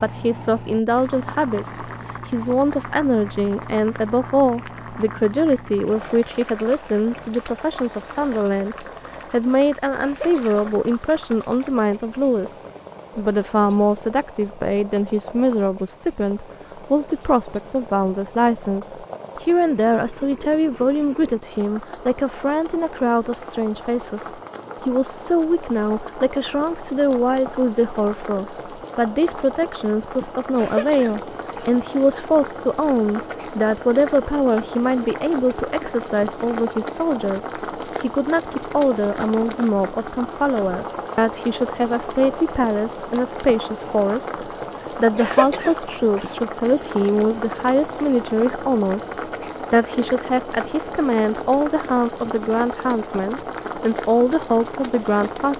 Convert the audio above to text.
but his self-indulgent habits, his want of energy, and, above all, the credulity with which he had listened to the professions of Sunderland, had made an unfavourable impression on the mind of Lewis. But a far more seductive bait than his miserable stipend was the prospect of boundless licence. Here and there a solitary volume greeted him like a friend in a crowd of strange faces. He was so weak now, like a shrunk cedar white with the hoar frost. But these protections proved of no avail, and he was forced to own that whatever power he might be able to exercise over his soldiers, he could not keep order among the mob of camp followers. That he should have a stately palace and a spacious forest, that the household troops should salute him with the highest military honours, that he should have at his command all the hounds of the Grand Huntsman, and all the hawks of the Grand Falconry,